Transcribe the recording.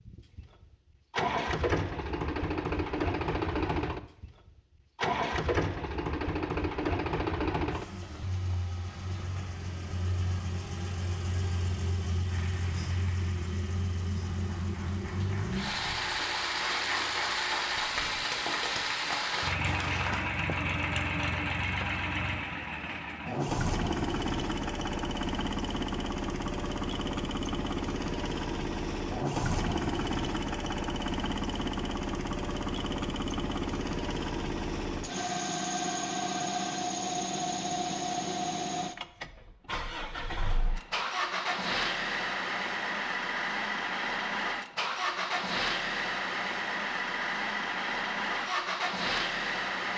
(no speech)